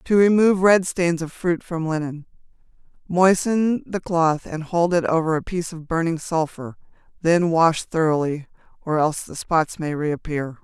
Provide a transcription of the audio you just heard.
To remove red stains of fruit from linen. Moisten the cloth and hold it over a piece of burning sulfur, then wash thoroughly, or else the spots may reappear.